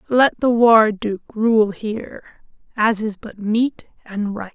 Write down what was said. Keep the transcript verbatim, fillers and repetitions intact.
Let the War Duke rule here, as is but meet and right.